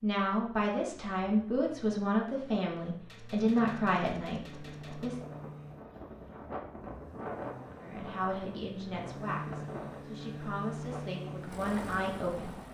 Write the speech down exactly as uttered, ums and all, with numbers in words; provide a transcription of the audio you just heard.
Now, by this time, Boots was one of the family and did not cry at night. This and how it had eaten Jeanette's wax, so she promised to sleep with one eye open.